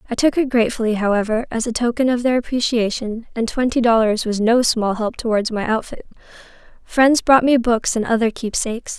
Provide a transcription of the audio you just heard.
I took it gratefully, however, as a token of their appreciation, and $20 was no small help towards my outfit. Friends brought me books and other keepsakes,